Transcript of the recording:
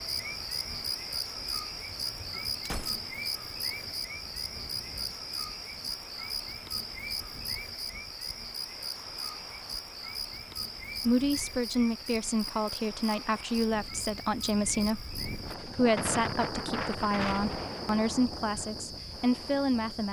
Moody Spurgeon McPherson called here tonight after you left, said Aunt Jamesina, who had sat up to keep the fire on. Honors and classics, and Phil in mathematics.